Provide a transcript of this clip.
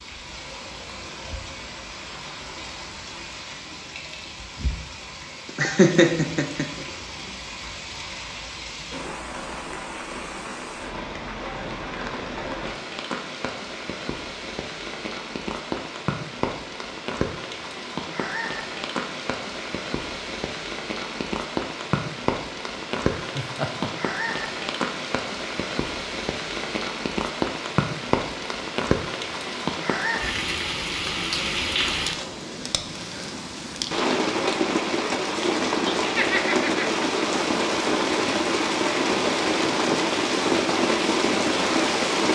(no speech)